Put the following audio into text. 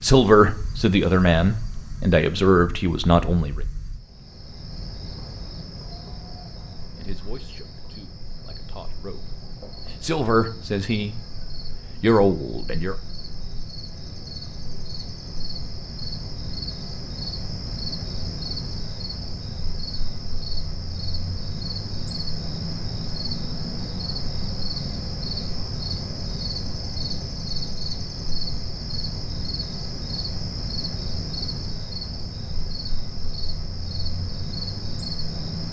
"Silver," said the other man, and I observed he was not only rich, and his voice shook, too, like a taut rope. "Silver," says he, "you're old, and you're